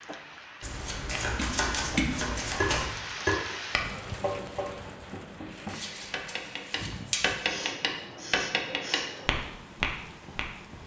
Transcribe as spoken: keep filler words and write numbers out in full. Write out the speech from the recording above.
(no speech)